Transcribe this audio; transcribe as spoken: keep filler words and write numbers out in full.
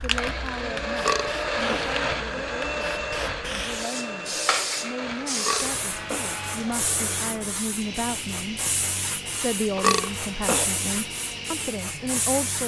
delay power of night, and the fire of the earth, and her loneliness. Nay, no, stop this place. You must be tired of moving about, men, said the old man compassionately. Confidence in an old